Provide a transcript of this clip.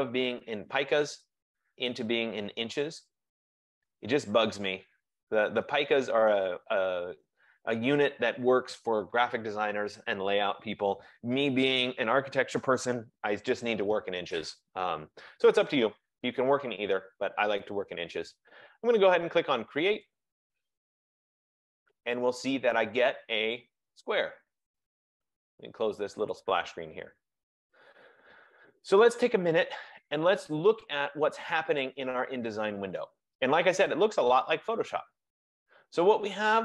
of being in picas into being in inches. It just bugs me. The picas are a unit that works for graphic designers and layout people. Me being an architecture person, I just need to work in inches. So it's up to you. You can work in either, but I like to work in inches. I'm going to go ahead and click on create. And we'll see that I get a square. And close this little splash screen here. So let's take a minute and let's look at what's happening in our InDesign window. And like I said, it looks a lot like Photoshop. So what we have